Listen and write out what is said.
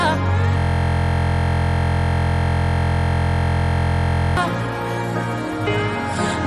(no speech)